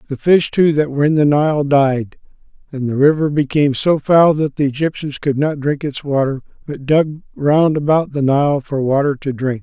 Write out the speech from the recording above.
The fish, too, that were in the Nile died, and the river became so foul that the Egyptians could not drink its water, but dug round about the Nile for water to drink.